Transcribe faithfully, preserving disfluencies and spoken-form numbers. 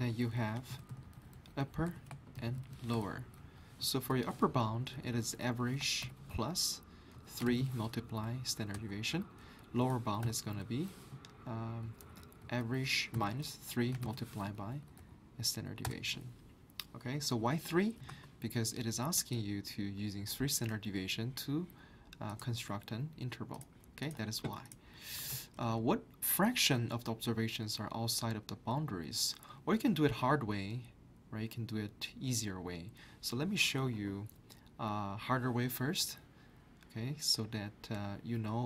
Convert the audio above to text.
you have upper and lower. So for your upper bound, it is average plus three multiply standard deviation. Lower bound is going to be um, average minus three multiplied by a standard deviation. Okay, so why three? Because it is asking you to using three standard deviation to uh, construct an interval. Okay, that is why. Uh, what fraction of the observations are outside of the boundaries? Or you can do it hard way, right? You can do it easier way. So let me show you uh, harder way first. Okay, so that uh, you know